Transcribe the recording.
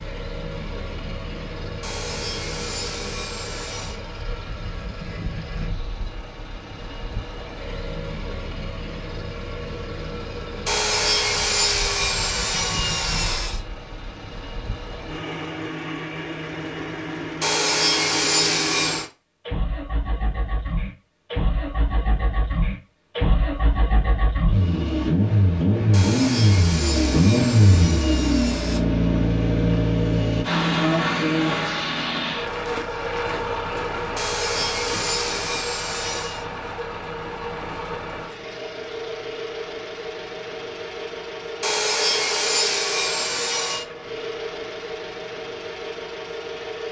(no speech)